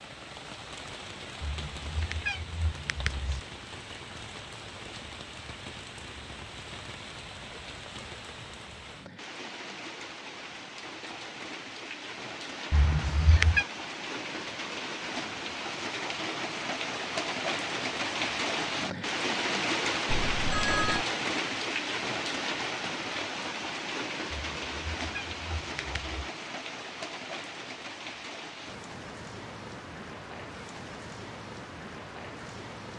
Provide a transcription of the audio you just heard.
(no speech)